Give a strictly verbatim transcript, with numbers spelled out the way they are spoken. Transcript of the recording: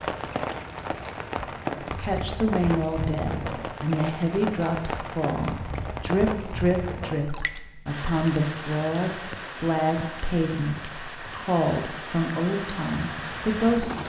Catch the rain all day, and the heavy drops fall, drip, drip, drip, upon the broad, flat pavement, called from old time the ghost